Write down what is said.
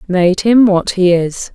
made him what he is.